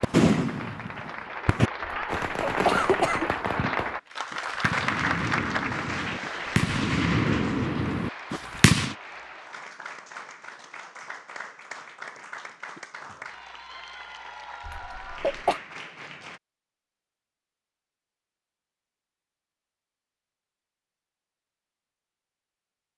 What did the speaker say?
(no speech)